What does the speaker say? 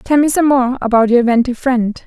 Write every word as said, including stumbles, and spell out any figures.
Tell me some more about your inventive friend.